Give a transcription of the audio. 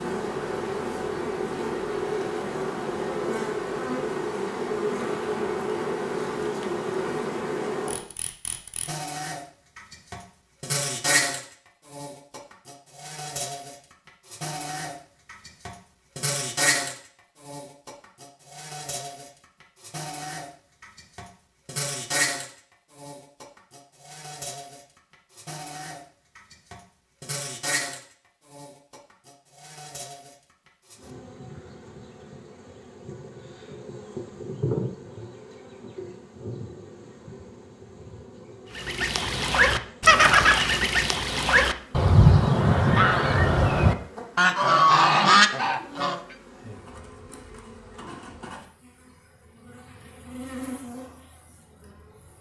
(no speech)